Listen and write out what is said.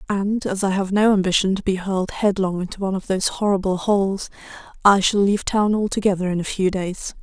And, as I have no ambition to be hurled headlong into one of those horrible holes, I shall leave town altogether in a few days.